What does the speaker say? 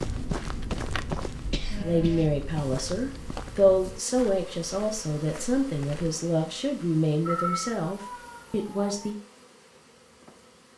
Lady Mary Palliser felt so anxious also that something of his love should remain with herself. It was the